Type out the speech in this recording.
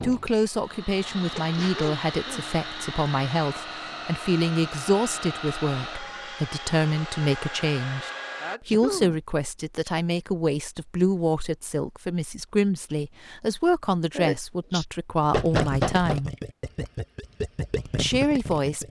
Too close occupation with my needle had its effects upon my health, and feeling exhausted with work, I determined to make a change. He also requested that I make a waist of blue-watered silk for Mrs. Grimsley, as work on the dress would not require all my time. A cheery voice